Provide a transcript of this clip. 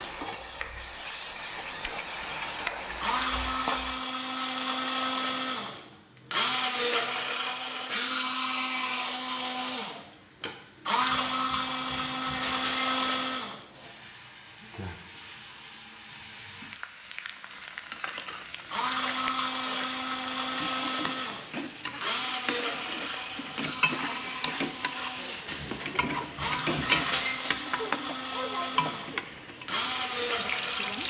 (no speech)